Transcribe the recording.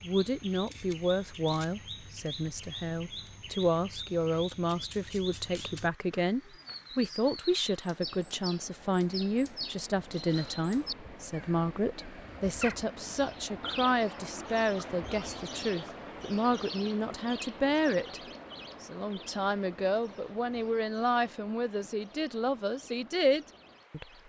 "Would it not be worth while," said Mr. Hale, "to ask your old master if he would take you back again?" "We thought we should have a good chance of finding you just after dinner time," said Margaret. They set up such a cry of despair as they guessed the truth that Margaret knew not how to bear it. "It's a long time ago, but when he were in life and with us he did love us, he did."